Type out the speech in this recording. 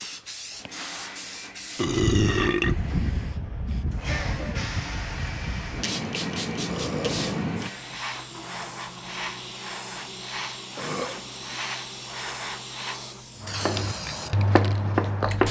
(no speech)